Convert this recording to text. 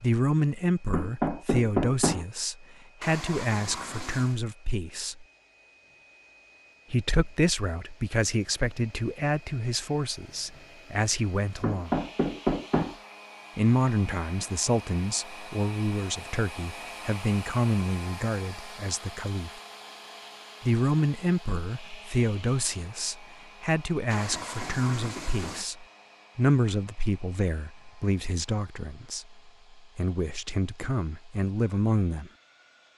the Roman Emperor Theodosius had to ask for terms of peace. He took this route because he expected to add to his forces as he went along. In modern times, the sultans, or rulers of Turkey, have been commonly regarded as the caliph. The Roman Emperor Theodosius had to ask for terms of peace. Numbers of the people there believed his doctrines and wished him to come and live among them.